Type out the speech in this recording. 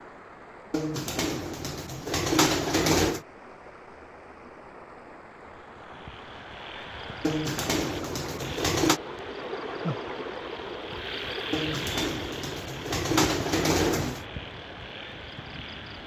(no speech)